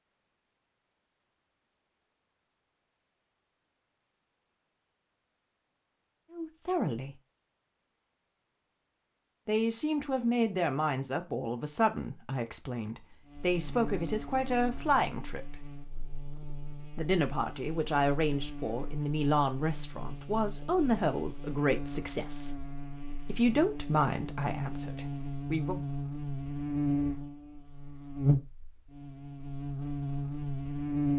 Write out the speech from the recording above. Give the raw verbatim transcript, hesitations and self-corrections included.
"Oh, thoroughly." "They seem to have made their minds up all of a sudden," I explained. "They spoke of it as quite a flying trip. The dinner party, which I arranged for in the Milan restaurant, was, on the whole, a great success. If you don't mind," I answered, "we will..."